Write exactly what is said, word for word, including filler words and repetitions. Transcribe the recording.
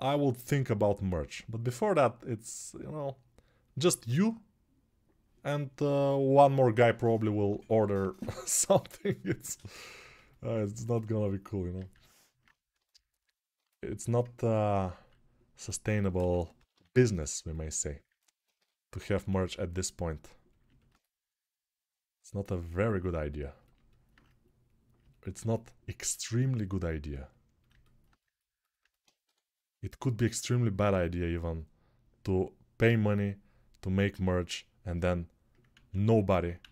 I will think about merge. But before that, it's, you know, just you and uh, one more guy probably will order something. It's uh, it's not gonna be cool, you know. It's not uh, sustainable business, we may say, to have merge at this point. It's not a very good idea. It's not extremely good idea. It could be extremely bad idea even to pay money to make merge and then nobody